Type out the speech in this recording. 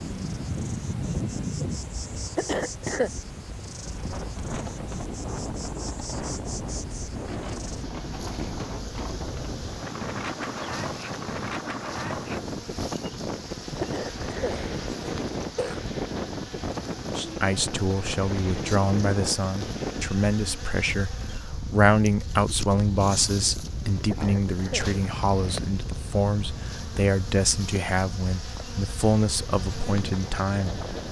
Ice tool shall be withdrawn by the sun. Tremendous pressure, rounding out swelling bosses and deepening the retreating hollows into the forms they are destined to have when, in the fullness of appointed time,